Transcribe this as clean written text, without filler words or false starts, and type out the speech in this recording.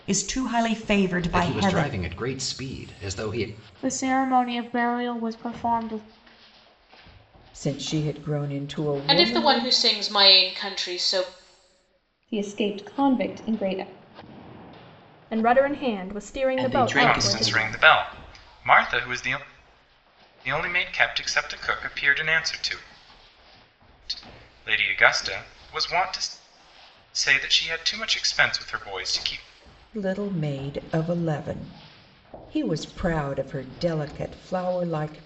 is too highly favored by heaven. He was driving at great speed, as though he had... The ceremony of burial was performed with... Since she had grown into a woman... And if the one who sings my own country so... The escaped convict in great... And rudder in hand was steering the boat... And the assistants rang the bell. Martha, who was the only maid kept except the cook, appeared in answer to it. Lady Augusta was wont to say that she had too much expense with her boys to keep... Little maid of 11. He was proud of her delicate, flower-like